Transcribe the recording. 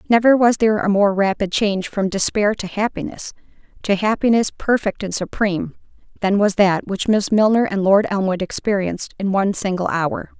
Never was there a more rapid change from despair to happiness perfect and supreme, than was that which Miss Milner and Lord Elmwood experienced in one single hour.